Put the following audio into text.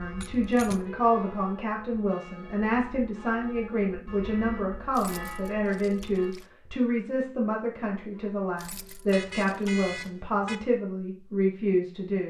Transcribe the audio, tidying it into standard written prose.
2 gentlemen called upon Captain Wilson and asked him to sign the agreement which a number of colonists had entered into to resist the mother country to the last. This Captain Wilson positively refused to do.